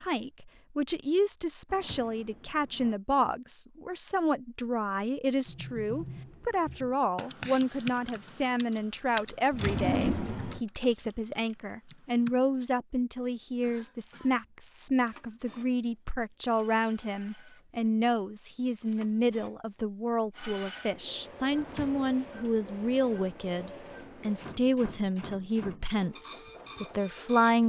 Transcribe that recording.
pike, which it used especially to catch in the bogs, were somewhat dry, it is true, but after all, one could not have salmon and trout every day. He takes up his anchor and rows up until he hears the smack, smack of the greedy perch all round him, and knows he is in the middle of the whirlpool of fish. Find someone who is real wicked, and stay with him till he repents, with their flying